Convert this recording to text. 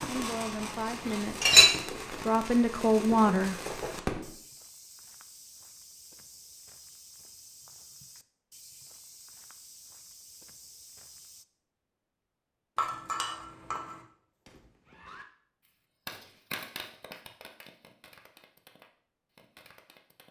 and boil them 5 minutes. Drop into cold water.